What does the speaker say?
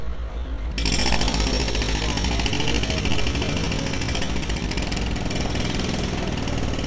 (no speech)